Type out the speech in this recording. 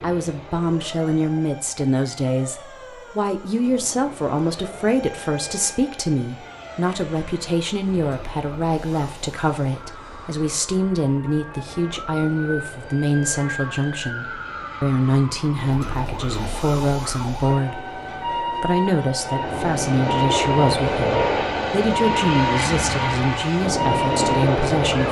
I was a bombshell in your midst in those days. Why, you yourself were almost afraid at first to speak to me. Not a reputation in Europe had a rag left to cover it, as we steamed in beneath the huge iron roof of the main central junction. There were 19 hand packages and 4 rogues on board. But I noticed that, fascinated as she was with them, Lady Georgina resisted his ingenious efforts to gain possession of